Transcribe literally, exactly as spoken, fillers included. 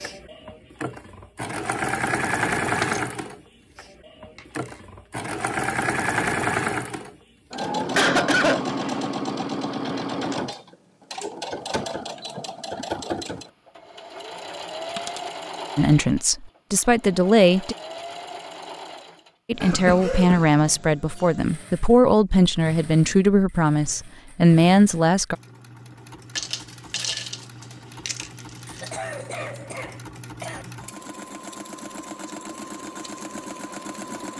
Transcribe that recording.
Entrance. Despite the delay and terrible panorama spread before them, the poor old pensioner had been true to her promise, and man's last guard.